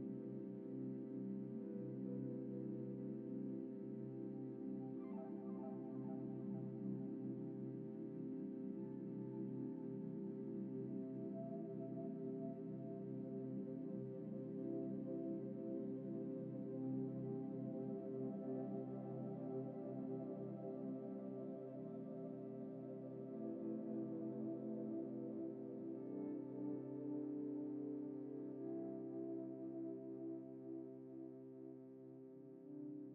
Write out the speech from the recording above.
(no speech)